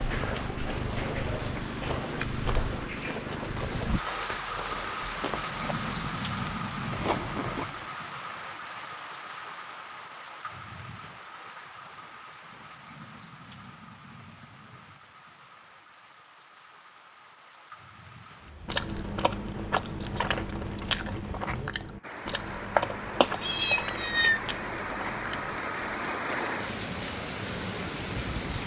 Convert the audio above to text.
(no speech)